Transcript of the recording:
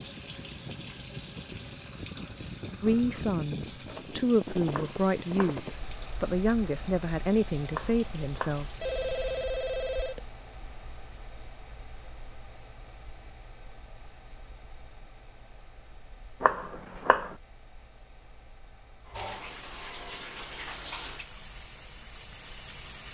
3 sons, 2 of whom were bright youths, but the youngest never had anything to say for himself.